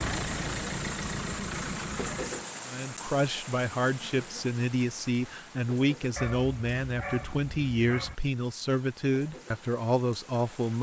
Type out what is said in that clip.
I am crushed by hardships and idiocy, and weak as an old man after 20 years penal servitude, after all those awful